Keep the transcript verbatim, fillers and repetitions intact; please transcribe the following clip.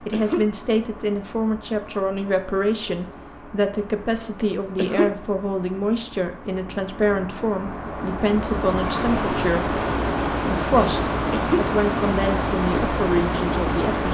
It has been stated in a former chapter on evaporation that the capacity of the air for holding moisture in a transparent form depends upon its temperature. The frost, but when condensed in the upper regions of the atmosphere,